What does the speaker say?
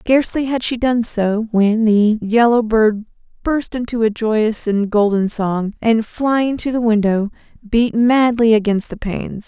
Scarcely had she done so when the yellow bird burst into a joyous and golden song, and flying to the window, beat madly against the panes.